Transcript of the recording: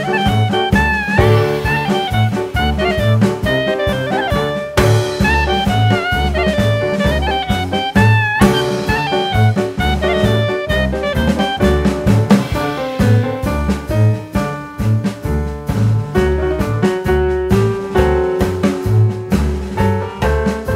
(no speech)